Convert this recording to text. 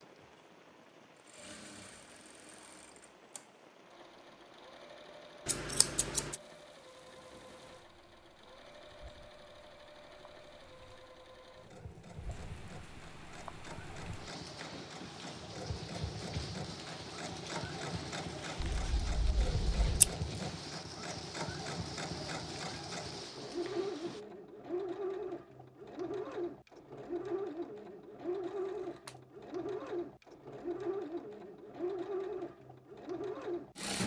(no speech)